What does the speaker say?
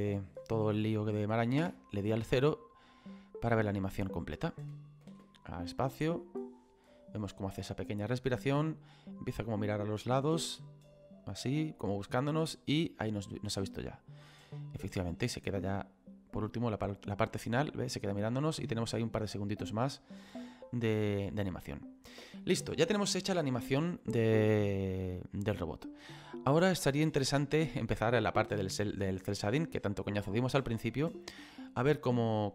todo el lío de maraña, le di al 0 para ver la animación completa. Al espacio, vemos cómo hace esa pequeña respiración, empieza como a mirar a los lados, así, como buscándonos, y ahí nos ha visto ya. Efectivamente, y se queda ya, por último, la parte final, ¿ves? Se queda mirándonos y tenemos ahí un par de segunditos más de animación. Listo, ya tenemos hecha la animación del robot. Ahora estaría interesante empezar en la parte del cel shading, que tanto coñazo dimos al principio, a ver cómo